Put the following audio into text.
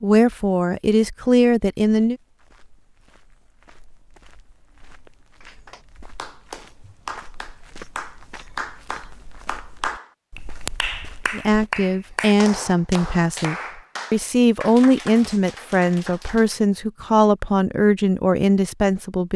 Wherefore, it is clear that in the New active and something passive. Receive only intimate friends or persons who call upon urgent or indispensable